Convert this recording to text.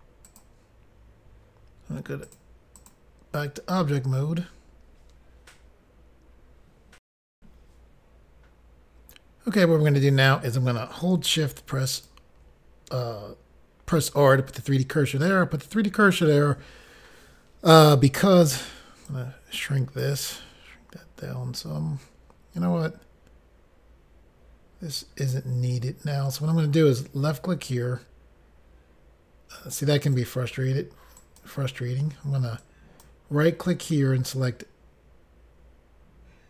I go back to object mode. Okay, what we're going to do now is I'm going to hold shift, press R to put the 3D cursor there. I'll put the 3D cursor there because I'm going to shrink that down some. You know what? This isn't needed now. So what I'm going to do is left click here. See, that can be frustrating. I'm going to right click here and select